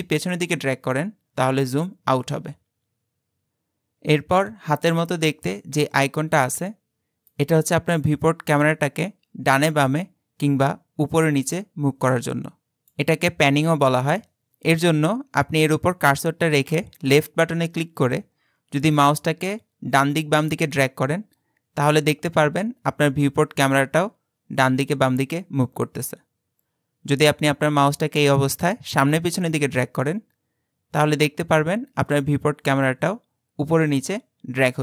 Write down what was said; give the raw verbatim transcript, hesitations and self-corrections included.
পেছনের দিকে ড্র্যাগ করেন তাহলে জুম আউট হবে। এরপর হাতের মতো দেখতে যে আইকনটা আছে এটা হচ্ছে আপনার ভিউপোর্ট ক্যামেরাটাকে ডানে বামে কিংবা উপরে নিচে মুভ করার জন্য। এটাকে প্যানিংও বলা হয়। এর জন্য আপনি এর উপর কার্সরটা রেখে লেফট বাটনে ক্লিক করে যদি মাউসটাকে ডান দিক বাম দিকে ড্র্যাগ করেন তাহলে দেখতে পারবেন আপনার ভিউপোর্ট ক্যামেরাটাও ডান দিকে বাম দিকে মুভ করতেছে। যদি আপনি আপনার মাউসটাকে এই অবস্থায় সামনে পিছনের দিকে ড্র্যাগ করেন তাহলে দেখতে পারবেন আপনার ভিউপোর্ট ক্যামেরাটাও উপরে নিচে ড্র্যাগ